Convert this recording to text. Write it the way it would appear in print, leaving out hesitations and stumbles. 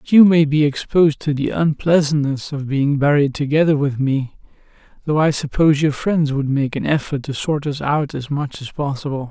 You may be exposed to the unpleasantness of being buried together with me, though I suppose your friends would make an effort to sort us out as much as possible.